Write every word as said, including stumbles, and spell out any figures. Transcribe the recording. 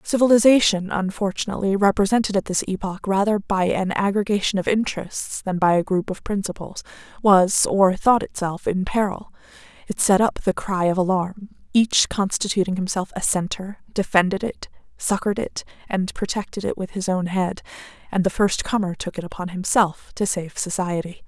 Civilization, unfortunately, represented at this epoch rather by an aggregation of interests than by a group of principles, was, or thought itself, in peril. It set up the cry of alarm, each constituting himself a center, defended it, succored it, and protected it with his own head, and the first comer took it upon himself to save society.